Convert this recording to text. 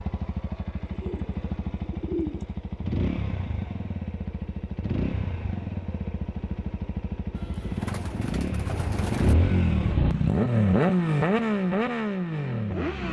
(no speech)